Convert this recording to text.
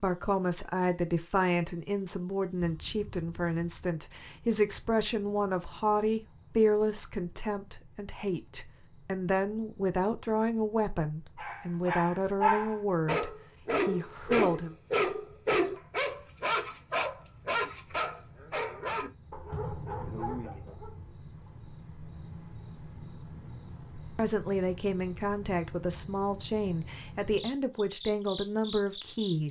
Barcomas eyed the defiant and insubordinate chieftain for an instant, his expression one of haughty, fearless contempt and hate, and then, without drawing a weapon, and without uttering a word, he hurled him. Presently they came in contact with a small chain, at the end of which dangled a number of keys.